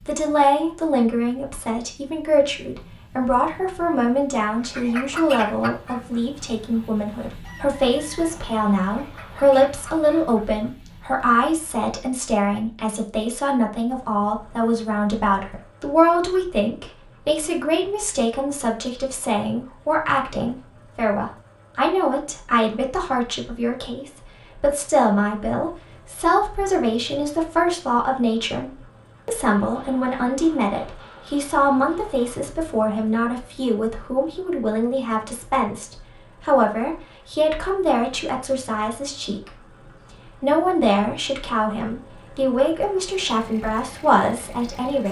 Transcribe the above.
The delay, the lingering, upset even Gertrude, and brought her for a moment down to the usual level of leave-taking womanhood. Her face was pale now, her lips a little open, her eyes set and staring as if they saw nothing of all that was round about her. The world, we think, makes a great mistake on the subject of saying or acting farewell. I know it, I admit the hardship of your case, but still, my Bill, self-preservation is the first law of nature. Assemble, and when Undine met it, he saw among the faces before him not a few with whom he would willingly have dispensed. However, he had come there to exercise his cheek. No one there should cow him. The wig of Mr. Chaffanbrass was, at any rate,